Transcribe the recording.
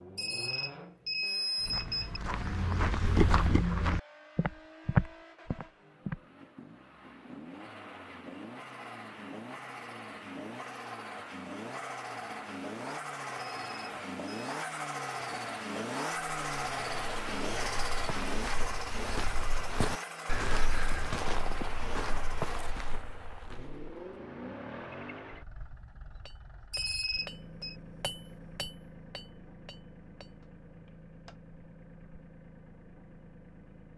(no speech)